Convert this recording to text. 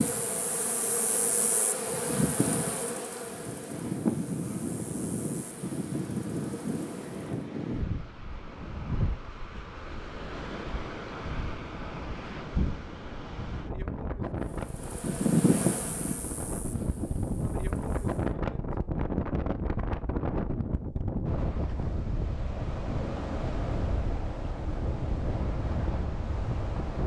(no speech)